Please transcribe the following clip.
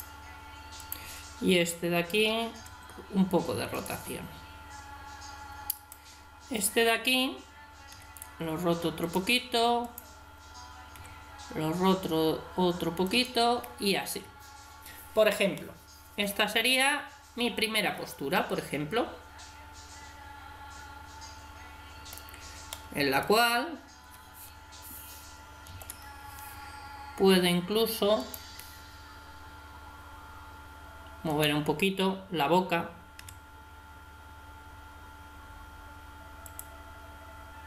Y este de aquí, un poco de rotación. Este de aquí, lo roto otro poquito, lo roto otro poquito y así. Por ejemplo, esta sería mi primera postura, por ejemplo, en la cual puedo incluso mover un poquito la boca